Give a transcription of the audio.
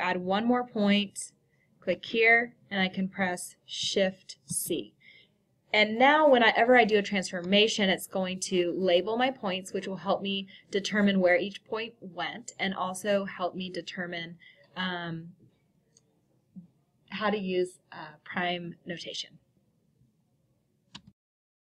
add one more point, click here, and I can press Shift-C. And now whenever I do a transformation, it's going to label my points, which will help me determine where each point went, and also help me determine how to use prime notation.